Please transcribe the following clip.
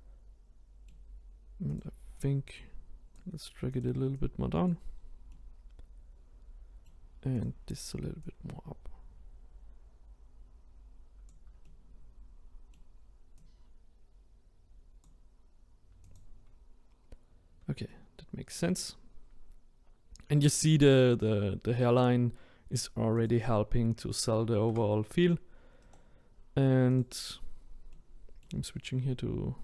And I think let's drag it a little bit more down. And this a little bit more up. Okay, that makes sense. And you see the hairline is already helping to sell the overall feel. And I'm switching here to